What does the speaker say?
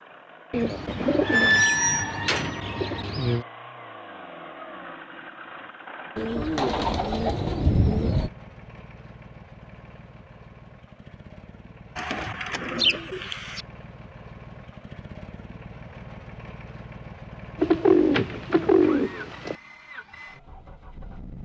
(no speech)